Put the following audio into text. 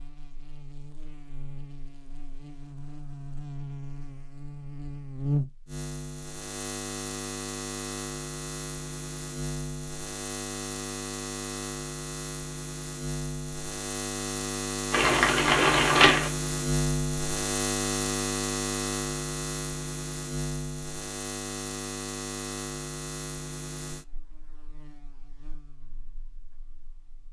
(no speech)